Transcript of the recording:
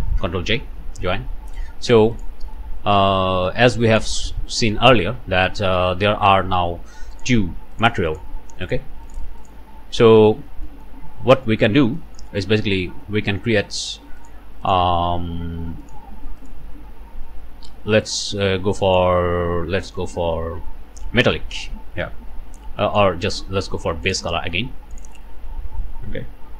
Control J, join. So as we have seen earlier that there are now 2 material. Okay, so what we can do is basically we can create let's go for metallic, yeah, or just let's go for base color again. Okay,